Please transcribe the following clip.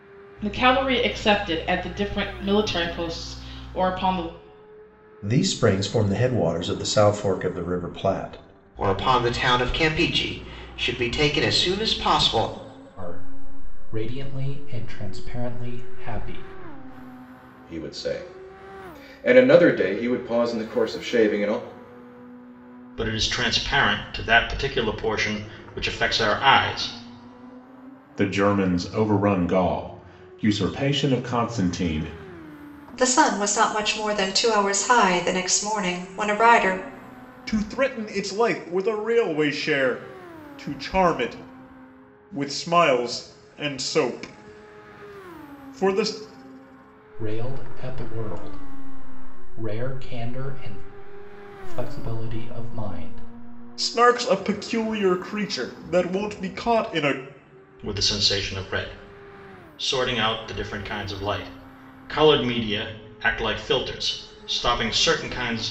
The cavalry accepted at the different military posts or upon the... These springs form the headwaters of the South Fork of the River Platte. Or upon the town of Campeche, should be taken as soon as possible. Are radiantly and transparently happy, he would say. And another day he would pause in the course of shaving and all. But it is transparent to that particular portion which affects our eyes. The Germans overrun Gaul. Usurpation of Constantine. The sun was not much more than 2 hours high the next morning when a rider, to threaten its life with a railway share, to charm it with smiles and soap. For this railed at the world, rare candor and flexibility of mind. Snark's a peculiar creature that won't be caught in a... with the sensation of red, sorting out the different kinds of light. Colored media act like filters, stopping certain kinds